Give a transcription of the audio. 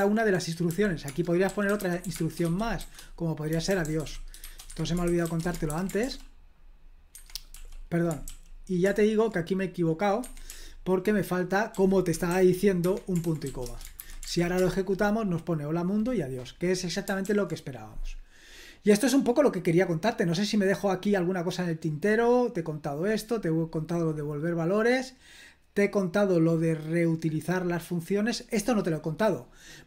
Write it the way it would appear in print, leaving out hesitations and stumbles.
una de las instrucciones. Aquí podrías poner otra instrucción más, como podría ser adiós. Entonces me ha olvidado contártelo antes. Perdón. Y ya te digo que aquí me he equivocado porque me falta, como te estaba diciendo, un punto y coma. Si ahora lo ejecutamos nos pone hola mundo y adiós, que es exactamente lo que esperábamos. Y esto es un poco lo que quería contarte. No sé si me dejo aquí alguna cosa en el tintero. Te he contado esto, te he contado lo de devolver valores, te he contado lo de reutilizar las funciones. Esto no te lo he contado.